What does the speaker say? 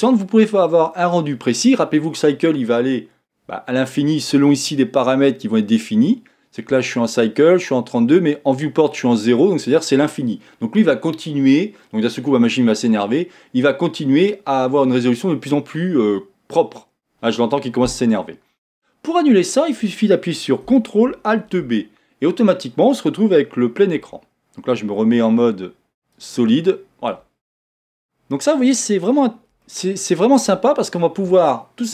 Quand vous pouvez avoir un rendu précis, rappelez-vous que cycle, il va aller à l'infini selon ici des paramètres qui vont être définis. C'est que là, je suis en cycle, je suis en 32, mais en viewport, je suis en 0, donc c'est-à-dire c'est l'infini. Donc lui, il va continuer, donc d'un seul coup, ma machine va s'énerver, il va continuer à avoir une résolution de plus en plus propre. Là, je l'entends qu'il commence à s'énerver. Pour annuler ça, il suffit d'appuyer sur CTRL-ALT-B, et automatiquement, on se retrouve avec le plein écran. Donc là, je me remets en mode solide, voilà. Donc ça, vous voyez, c'est vraiment sympa, parce qu'on va pouvoir tout